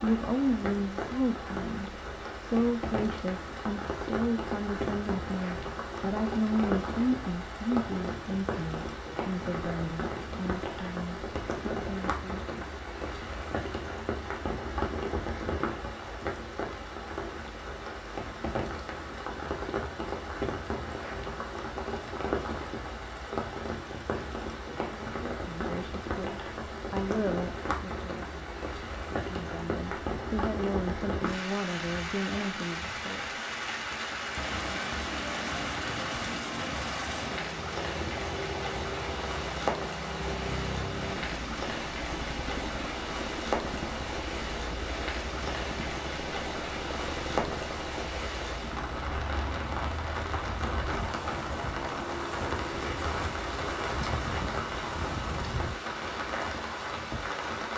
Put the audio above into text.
You've always been so kind, so gracious, and so condescending to me that I can only thank you, answered Brenda, honestly, not seriously. I will, returned Brenda, who had no intention whatever of doing anything of the sort.